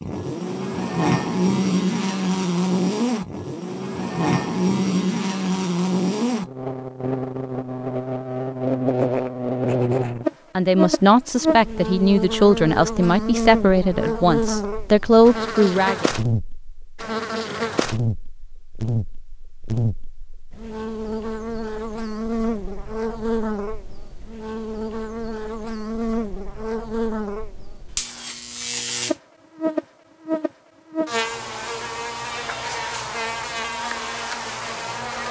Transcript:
And they must not suspect that he knew the children, else they might be separated at once. Their clothes grew ragged.